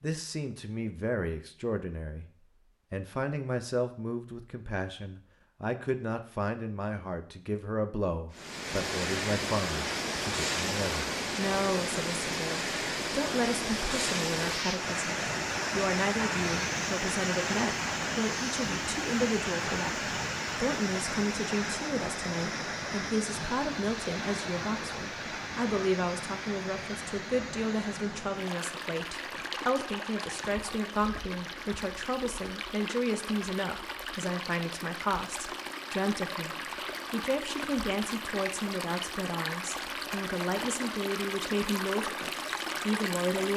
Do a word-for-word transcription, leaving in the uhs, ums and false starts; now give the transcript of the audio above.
This seemed to me very extraordinary, and finding myself moved with compassion, I could not find in my heart to give her a blow, but ordered my farmer to give me another. No, said Isidore, don't let us be personal in our catechism. You are neither of you representative men, you are each of you too individual for that. Thornton is coming to drink tea with us tonight, and he is as proud of Milton as you of Oxford. I believe I was talking with reference to a good deal that has been troubling us of late. I was thinking of the strikes we have gone through, which are troublesome and injurious things enough, as I am finding to my cost. Dreamt of her. He dreamt she came dancing towards him with outspread arms, and with a lightness and gaiety which made him know her, even while Italy